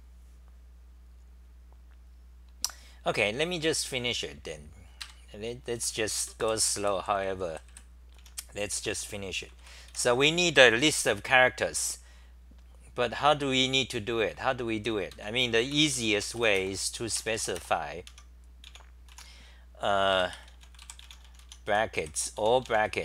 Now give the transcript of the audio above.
Okay, let me just finish it then. Let's just go slow, however. Let's just finish it. So we need a list of characters. But how do we need to do it? How do we do it? I mean, the easiest way is to specify brackets, all brackets.